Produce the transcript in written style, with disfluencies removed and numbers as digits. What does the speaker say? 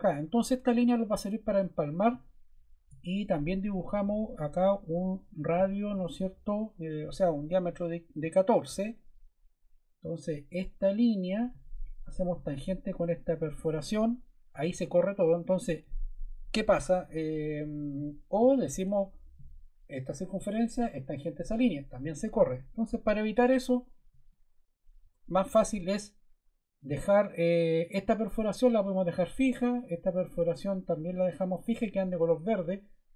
acá. Entonces esta línea nos va a servir para empalmar, y también dibujamos acá un radio, ¿no es cierto? O sea, un diámetro de 14. Entonces esta línea, hacemos tangente con esta perforación, ahí se corre todo. Entonces, ¿qué pasa? O decimos, esta circunferencia es tangente a esa línea, también se corre. Entonces, para evitar eso, más fácil es dejar esta perforación, la podemos dejar fija, esta perforación también la dejamos fija y quedan de color verde.